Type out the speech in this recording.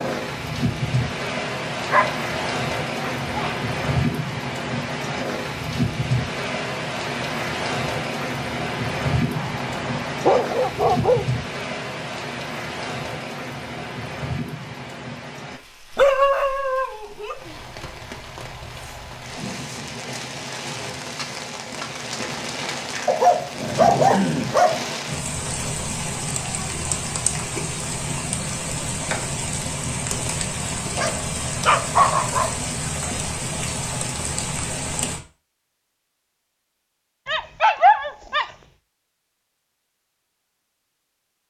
(no speech)